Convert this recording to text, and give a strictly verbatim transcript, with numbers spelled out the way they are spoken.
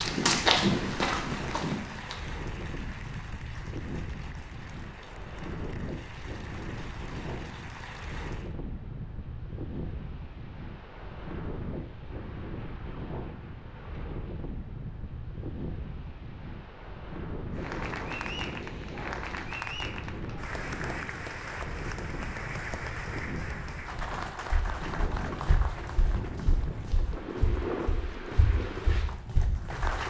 (no speech)